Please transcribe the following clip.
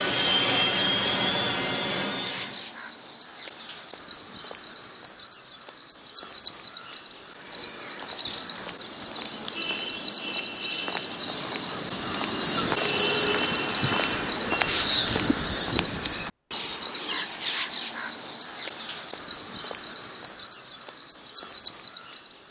(no speech)